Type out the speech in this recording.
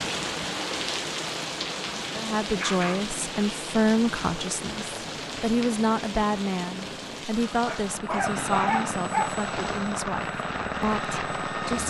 I had the joyous and firm consciousness that he was not a bad man, and he felt this because he saw himself reflected in his wife, not just